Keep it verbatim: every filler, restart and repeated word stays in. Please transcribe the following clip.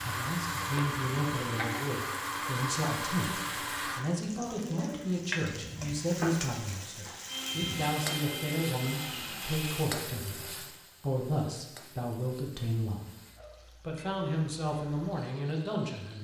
Inside too. And as he thought it might be a church, he said to his prime minister, "If thou see a fair woman, pay court to her, for thus thou wilt obtain love." But found himself in the morning in a dungeon